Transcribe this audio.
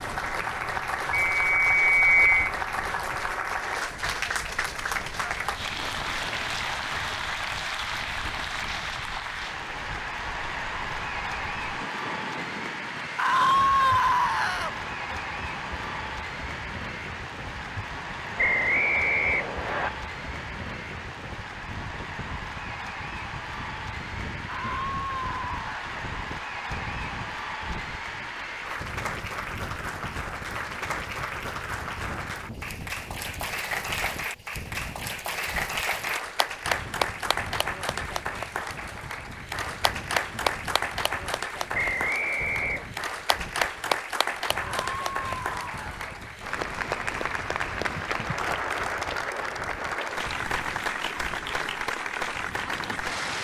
(no speech)